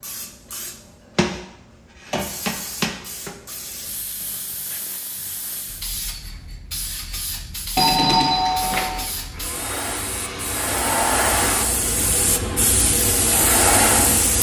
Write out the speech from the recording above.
(no speech)